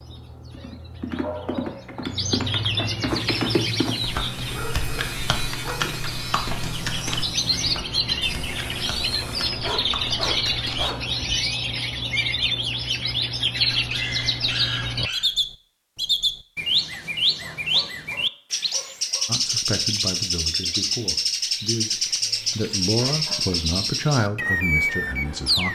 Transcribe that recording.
Not suspected by the villagers before, viz. that Laura was not the child of Mr. and Mrs. Hawkins.